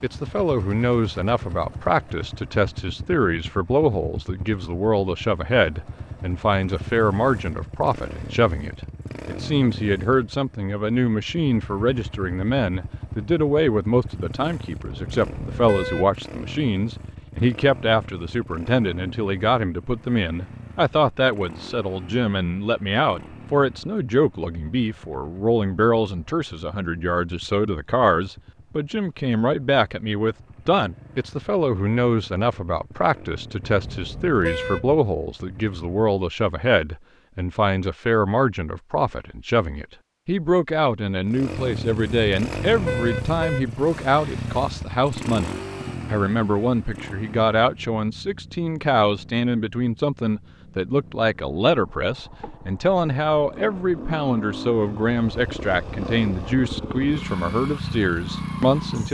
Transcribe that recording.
It's the fellow who knows enough about practice to test his theories for blowholes that gives the world a shove ahead and finds a fair margin of profit in shoving it. It seems he had heard something of a new machine for registering the men that did away with most of the timekeepers except the fellows who watched the machines, and he kept after the superintendent until he got him to put them in. I thought that would settle Jim and let me out, for it's no joke lugging beef or rolling barrels and tierces 100 yards or so to the cars. But Jim came right back at me with, "Done." It's the fellow who knows enough about practice to test his theories for blowholes that gives the world a shove ahead and finds a fair margin of profit in shoving it. He broke out in a new place every day, and every time he broke out it cost the house money. I remember one picture he got out showing 16 cows standing between something that looked like a letterpress and telling how every pound or so of Graham's extract contained the juice squeezed from a herd of steers. Months until